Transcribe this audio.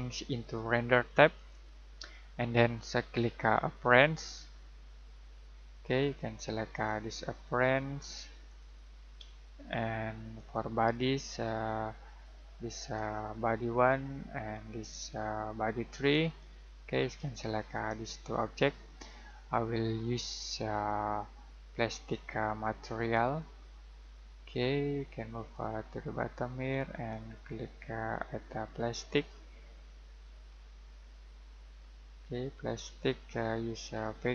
change into render tab, and then saya klik appearance. Okay, you can select this appearance, and for bodies, this body 1 and this body 3. Okay, you can select these two objects. I will use plastic material. Okay, you can move to the bottom here and click at plastic. Okay, plastic, use